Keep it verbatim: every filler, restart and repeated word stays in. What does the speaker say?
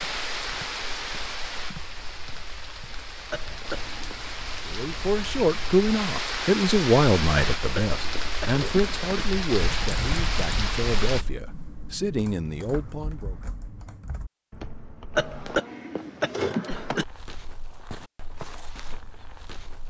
For a short cooling off. It was a wild night at the best, and Fritz heartily wished that he was back in Philadelphia, sitting in the old pawnbroker.